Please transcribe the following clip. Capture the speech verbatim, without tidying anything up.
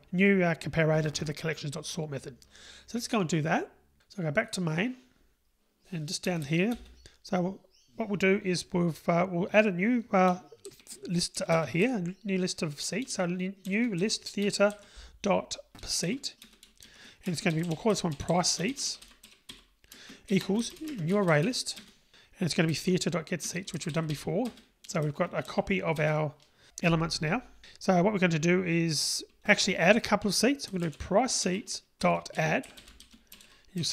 new uh, comparator to the collections.sort method. So let's go and do that. So I'll go back to main and just down here. So what we'll do is we've, uh, we'll add a new uh, list uh, here, a new list of seats. So new list theatre dot seat, and it's going to be, we'll call this one price seats equals new array list, and it's going to be theatre dot get seats, which we've done before. So we've got a copy of our elements now. So what we're going to do is actually add a couple of seats. We're going to do price seats dot add.